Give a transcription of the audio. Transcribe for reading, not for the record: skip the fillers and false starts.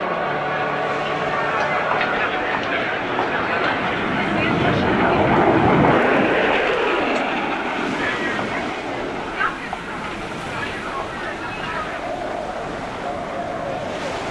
(no speech)